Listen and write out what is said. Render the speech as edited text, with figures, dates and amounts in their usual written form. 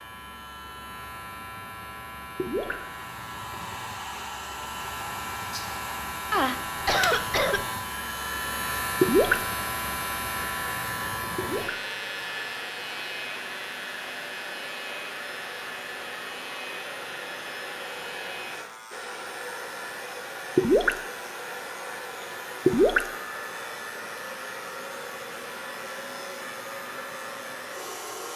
(no speech)